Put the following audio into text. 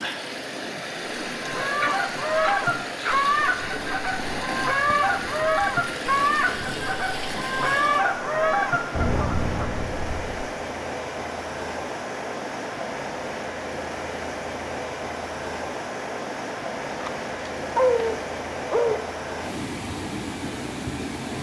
(no speech)